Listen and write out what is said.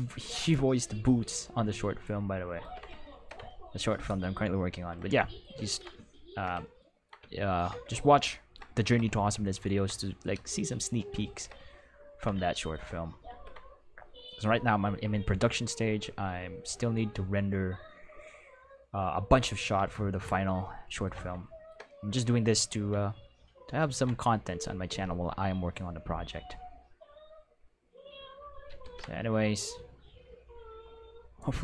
He voiced Boots on the short film, by the way. The short film that I'm currently working on. But yeah, just watch the Journey to Awesomeness videos to like see some sneak peeks from that short film. So right now I'm in production stage. I still need to render a bunch of shots for the final short film. I'm just doing this to have some content on my channel while I am working on the project. So anyways,